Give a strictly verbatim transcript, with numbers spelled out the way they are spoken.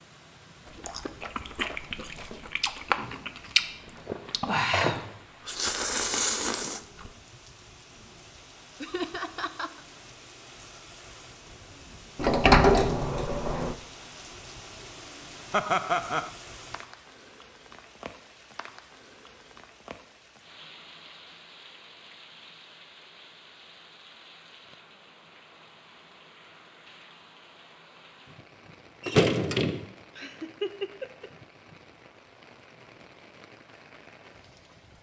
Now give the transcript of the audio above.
(no speech)